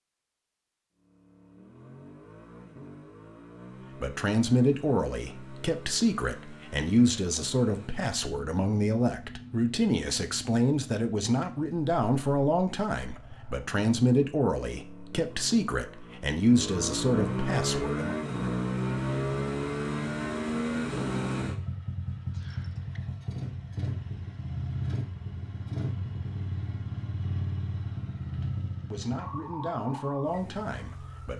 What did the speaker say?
but transmitted orally, kept secret, and used as a sort of password among the elect. Rutinius explains that it was not written down for a long time, but transmitted orally, kept secret, and used as a sort of password. Was not written down for a long time, but